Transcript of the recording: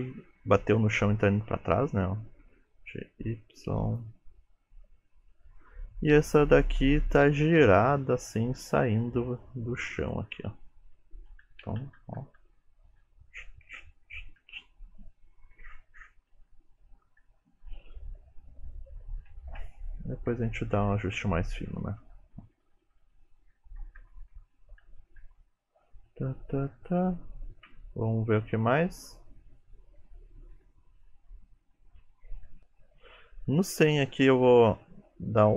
bateu no chão e tá indo pra trás, né? Ó. GY. E essa daqui tá girada assim, saindo do chão aqui, ó. Então, ó. Depois a gente dá um ajuste mais fino, né? Tá. Vamos ver o que mais. No 100 aqui eu vou dar